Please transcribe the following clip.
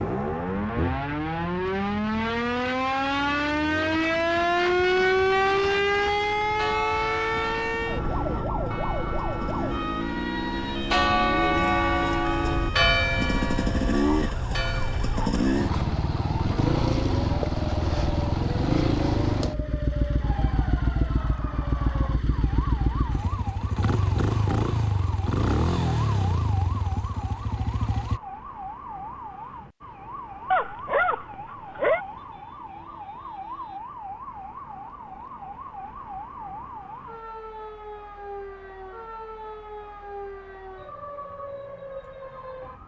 (no speech)